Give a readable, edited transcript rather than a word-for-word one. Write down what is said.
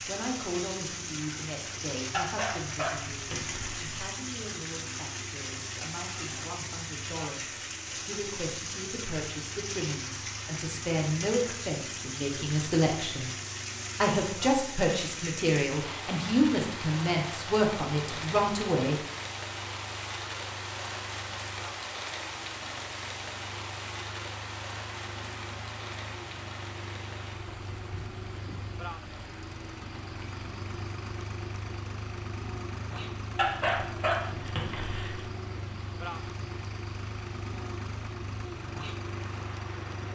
When I called on you the next day, my husband was in the room. He handed me a roll of bank bills amounting to $100. He requested me to purchase the trimmings and to spare no expense in making a selection. I have just purchased material, and you must commence work on it right away.